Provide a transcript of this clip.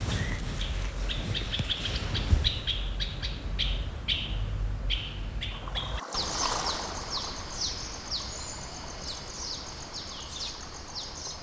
(no speech)